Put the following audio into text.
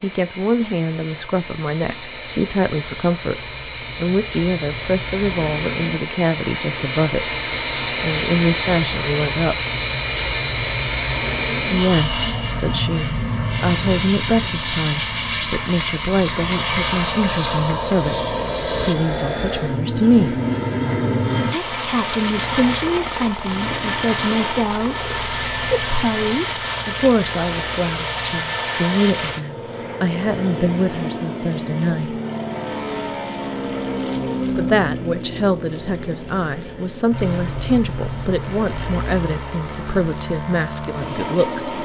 He kept one hand on the scruff of my neck, too tightly for comfort, and with the other pressed the revolver into the cavity just above it, and in this fashion we went up. "Yes," said she, "I told him at breakfast time, but Mr. Blake doesn't take much interest in his servants. He leaves all such matters to me." As the captain was finishing his sentence, I said to myself, "Good Polly." Of course I was glad of the chance to see Nita again. I hadn't been with her since Thursday night. But that which held the detective's eyes was something less tangible but at once more evident in superlative masculine good looks.